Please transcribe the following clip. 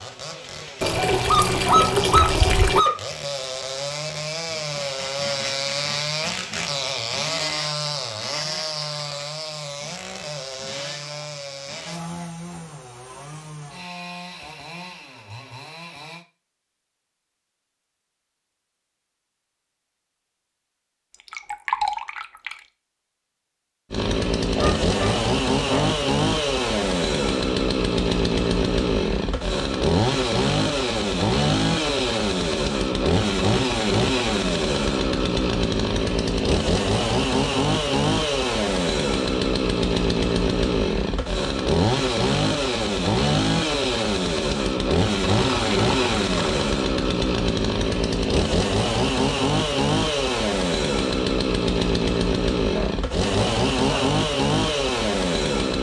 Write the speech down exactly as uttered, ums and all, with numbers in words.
(no speech)